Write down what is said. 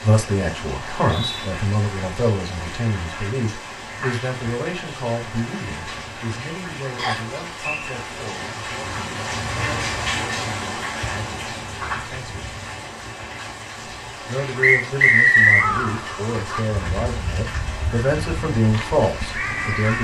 thus the actual occurrence, at the moment we have federalism retained in its belief, is that the relation called believing is getting together as a one object no degree of vividness in my belief, or its fair and right in it, prevents it from being false. Again,